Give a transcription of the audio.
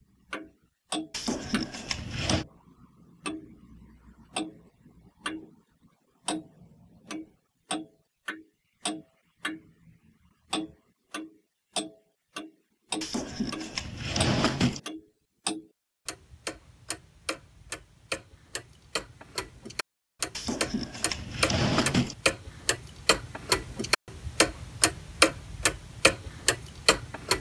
(no speech)